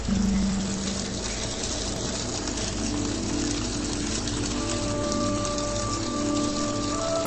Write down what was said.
(no speech)